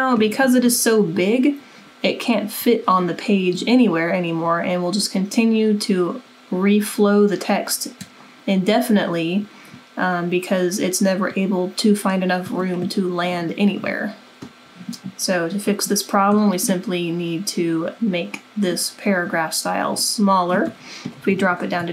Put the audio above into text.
Now, because it is so big, it can't fit on the page anywhere anymore, and will just continue to reflow the text indefinitely because it's never able to find enough room to land anywhere. So to fix this problem, we simply need to make this paragraph style smaller. If we drop it down to